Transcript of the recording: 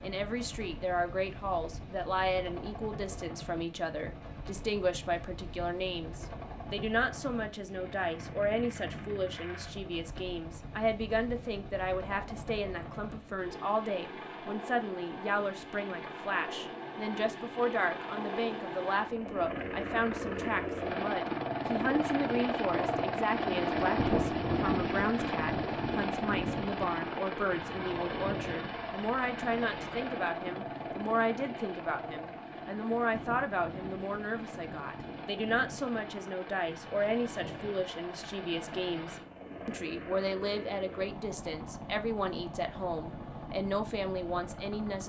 In every street there are great halls that lie at an equal distance from each other, distinguished by particular names. They do not so much as know dice, or any such foolish and mischievous games. I had begun to think that I would have to stay in that clump of ferns all day, when suddenly Yowler sprang like a flash. Then just before dark, on the bank of the Laughing Brook, I found some tracks in the mud. He hunts in the Green Forest exactly as Black Pussy, Farmer Brown's cat, hunts mice in the barn or birds in the Old Orchard. The more I tried not to think about him, the more I did think about him. And the more I thought about him, the more nervous I got. They do not so much as know dice, or any such foolish and mischievous games. In the country, where they live at a great distance, everyone eats at home, and no family wants any necessary